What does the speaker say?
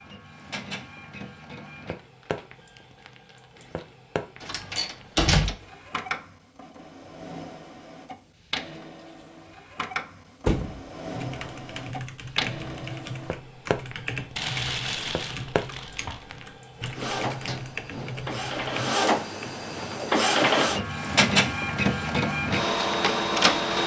(no speech)